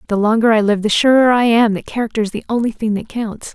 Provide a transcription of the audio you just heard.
The longer I live, the surer I am that character's the only thing that counts.